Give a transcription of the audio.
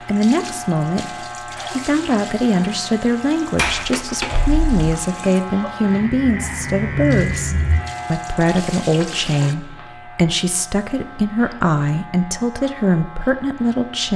In the next moment, he found out that he understood their language just as plainly as if they had been human beings instead of birds. A thread of an old chain, and she stuck it in her eye and tilted her impertinent little chin